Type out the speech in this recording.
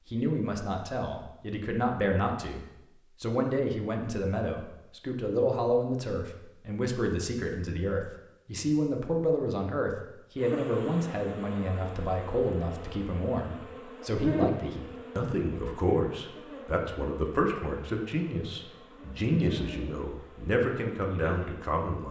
He knew he must not tell, yet he could not bear not to. So one day he went into the meadow, scooped a little hollow in the turf, and whispered the secret into the earth. You see, when the poor brother was on earth, he had never once had money enough to buy coal enough to keep him warm. So he liked the heat. Nothing, of course. That's one of the first marks of genius. Genius, as you know, never can come down to common life.